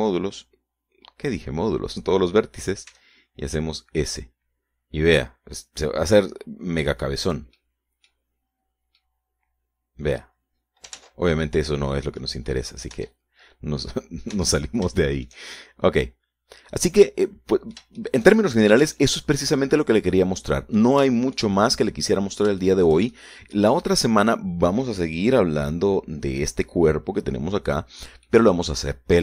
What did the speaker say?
módulos. ¿Qué dije? Módulos. Todos los vértices. Y hacemos S. Y vea, se va a hacer mega cabezón. Vea. Obviamente eso no es lo que nos interesa, así que nos salimos de ahí. Ok. Así que, pues, en términos generales, eso es precisamente lo que le quería mostrar. No hay mucho más que le quisiera mostrar el día de hoy. La otra semana vamos a seguir hablando de este cuerpo que tenemos acá, pero lo vamos a hacer